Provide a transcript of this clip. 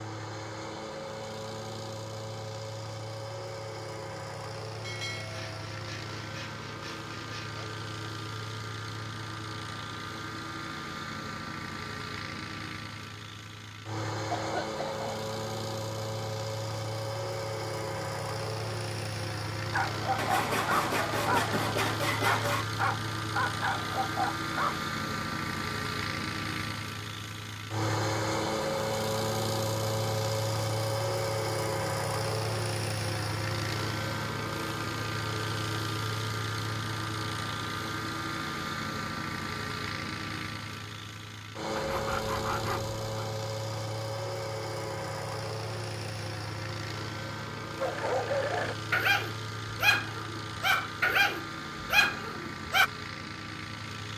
(no speech)